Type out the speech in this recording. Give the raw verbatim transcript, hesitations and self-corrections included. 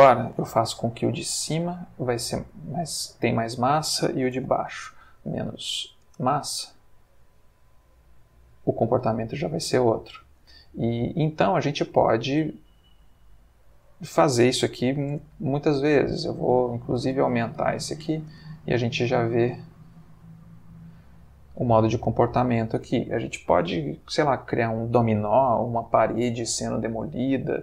Agora eu faço com que o de cima vai ser mais, tem mais massa e o de baixo menos massa. O comportamento já vai ser outro. E então a gente pode fazer isso aqui muitas vezes. Eu vou inclusive aumentar esse aqui e a gente já vê o modo de comportamento aqui. A gente pode, sei lá, criar um dominó, uma parede sendo demolida,